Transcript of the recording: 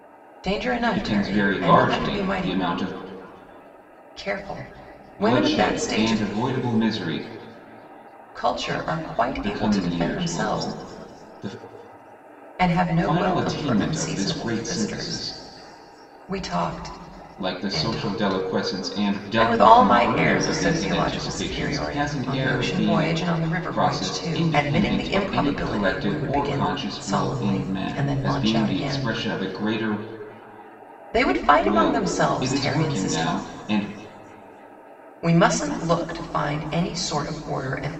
Danger enough, Terry. It's very large danger, the amount of... Careful. Women in that state... and avoidable misery. Culture are quite able to defend themselves and have no welcome from unseasonable visitors. We talked. Like the social deliquescence and with all my airs of sociological superiority on the ocean voyage and on the river voyage too, admitting the improbability we would begin solemnly and then launch out again. Expression of a greater... They would fight among themselves, Terry insisted. We mustn't look to find any sort of order and